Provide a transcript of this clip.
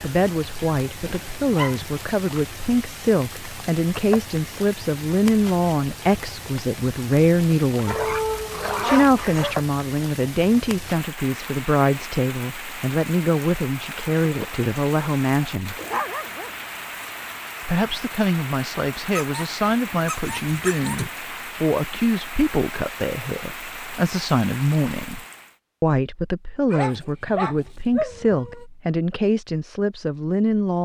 The bed was white, but the pillows were covered with pink silk and encased in slips of linen lawn, exquisite with rare needlework. She now finished her modeling with a dainty centerpiece for the bride's table, and let me go with her when she carried it to the Vallejo mansion. Perhaps the cutting of my slave's hair was a sign of my approaching doom, for accused people cut their hair as a sign of mourning. White, but the pillows were covered with pink silk and encased in slips of linen lawn.